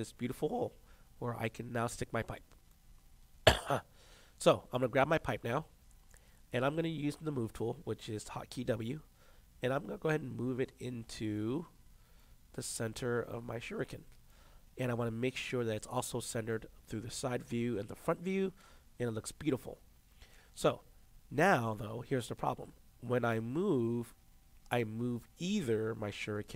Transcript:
this beautiful hole where I can now stick my pipe. So I'm going to grab my pipe now, and I'm going to use the move tool, which is hotkey W, and I'm going to go ahead and move it into the center of my shuriken. And I want to make sure that it's also centered through the side view and the front view, and it looks beautiful. So now, though, here's the problem. When I move either my shuriken